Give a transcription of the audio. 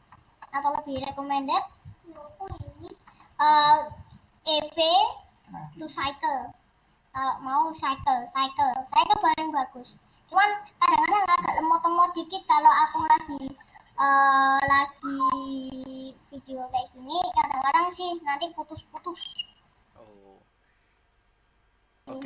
atau lebih recommended EV to cycle. Kalau mau cycle paling bagus. Cuman kadang-kadang agak lemot-lemot dikit kalau aku lagi video kayak gini, kadang-kadang sih nanti putus-putus.